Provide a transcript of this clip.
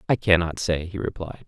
"I cannot say," he replied.